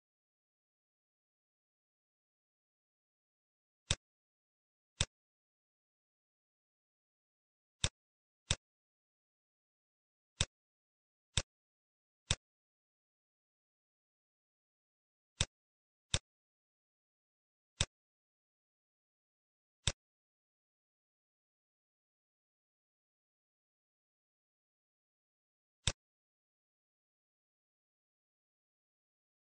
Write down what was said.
(no speech)